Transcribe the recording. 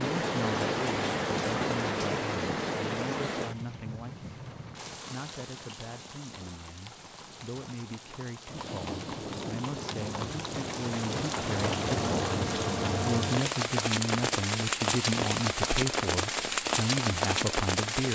Most know that age but don't know about age, and they never saw nothing like it. Not that it's a bad thing in a man, though it may be carried too far. I must say I don't think William did carry it too far. He has never given me nothing which he didn't want me to pay for, not even half a pint of beer.